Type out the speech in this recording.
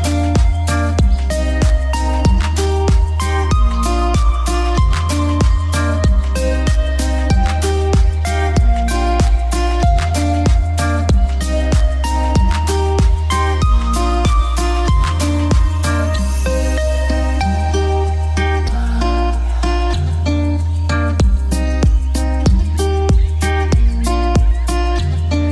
(no speech)